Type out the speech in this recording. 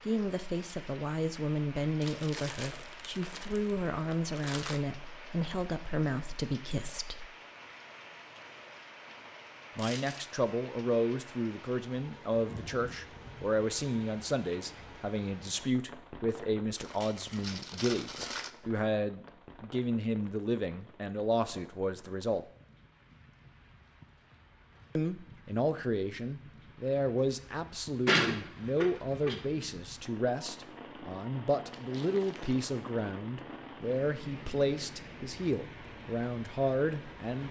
Seeing the face of the wise woman bending over her, she threw her arms around her neck and held up her mouth to be kissed. My next trouble arose through the clergyman of the church where I was singing on Sundays, having a dispute with a Mr. Osmond Gillies, who had given him the living, and a lawsuit was the result. In all creation, there was absolutely no other basis to rest on but the little piece of ground where he placed his heel, ground hard and